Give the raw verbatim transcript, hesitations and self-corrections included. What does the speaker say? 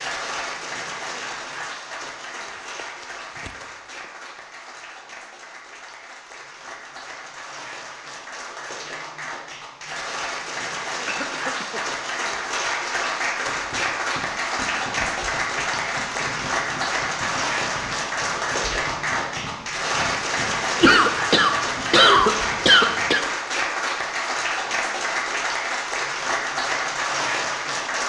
(no speech)